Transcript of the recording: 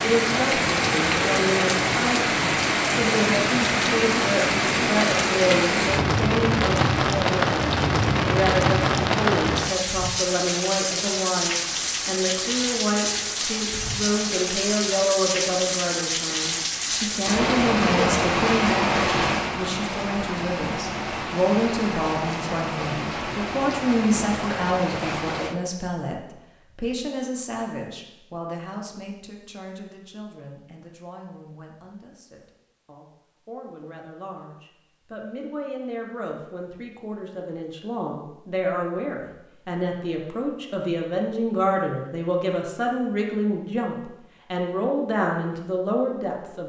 Yoksa tam Kubernetes maintain rather just compose across the lemon white of the wine, and the clear white cheeks rose in pale yellow of the double garden sign. She carried in her hands the pretty handkerchief which she formed to ribbons, rolled into a ball in front of her. The quadroon sat for hours before Edna's palette, patient as a savage, while the housemaid took charge of the children and the drawing-room went undusted. Or when rather large, but midway in their growth, when 3/4 of an inch long, they are wary, and at the approach of the avenging gardener they will give a sudden wriggling jump, and roll down into the lower depths of